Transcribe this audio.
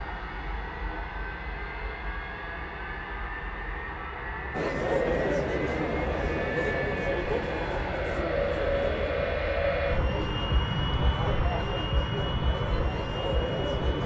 (no speech)